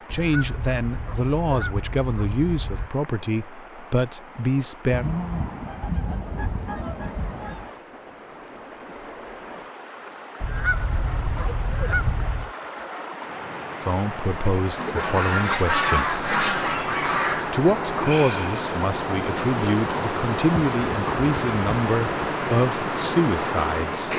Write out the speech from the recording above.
Change, then, the laws which govern the use of property, but be spared. Kant proposed the following question. To what causes must we attribute the continually increasing number of suicides?